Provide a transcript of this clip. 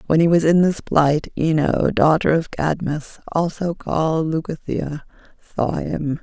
When he was in this plight, Ino, daughter of Cadmus, also called Leucothea, saw him,